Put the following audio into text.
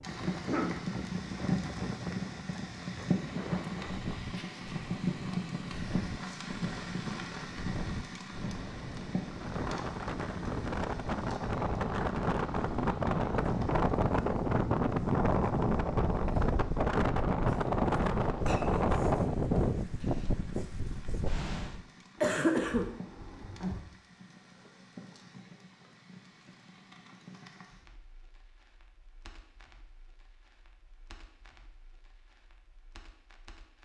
(no speech)